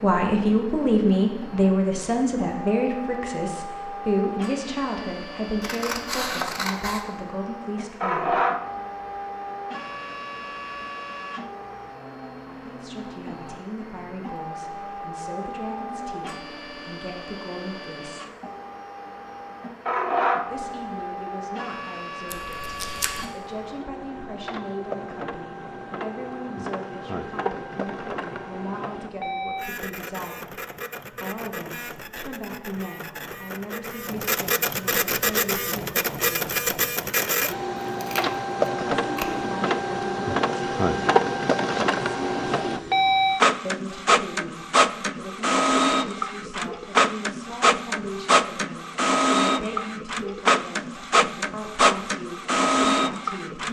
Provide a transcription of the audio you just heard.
Why, if you will believe me, they were the sons of that very Phrixus, who, in his childhood, had been carried to Colchis on the back of the golden fleeced wheel. He instructed you to tame the fiery bulls, and sow the dragon's teeth, and get the golden fleece. This evening it was not I observed it, but judging by the impression made on the company, everyone observed that your conduct and equipment were not altogether what could be desired. By all events, turn back from now. I will never cease to say